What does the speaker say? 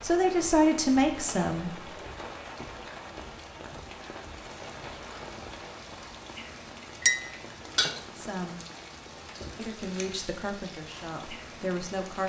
So they decided to make some. Peter can reach the carpenter shop. There was no carpenter.